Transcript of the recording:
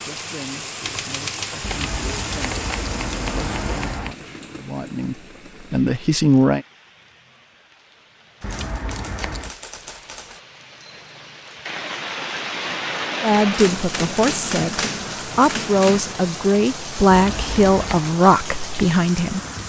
Question the lightning and the hissing rain. Dimple the horse said. Up rose a great black hill of rock behind him.